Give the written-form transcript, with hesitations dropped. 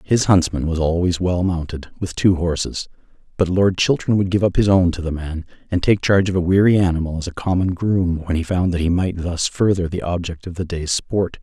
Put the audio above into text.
His huntsman was always well mounted, with 2 horses, but Lord Chiltern would give up his own to the man, and take charge of a weary animal as a common groom when he found that he might thus further the object of the day's sport.